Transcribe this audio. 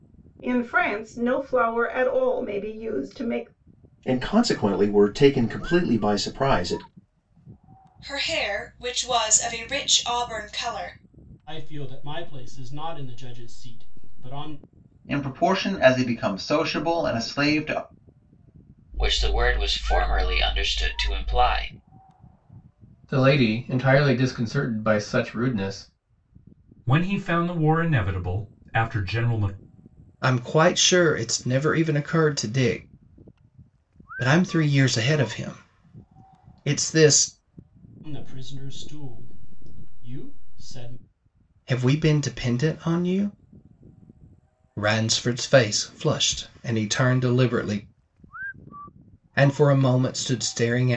In France, no flour at all may be used to make... And consequently were taken completely by surprise at... Her hair, which was of a rich auburn color. I feel that my place is not in the judge's seat, but on... In proportion as he becomes sociable and a slave to... Which the word was formerly understood to imply. The lady, entirely disconcerted by such rudeness. When he found the war inevitable, after General I'm quite sure it's never even occurred to Dick. But I'm 3 years ahead of him. It's this... The prisoner's stool. You said... Have we been dependent on you? Ransford's face flushed, and he turned deliberately, and for a moment stood staring at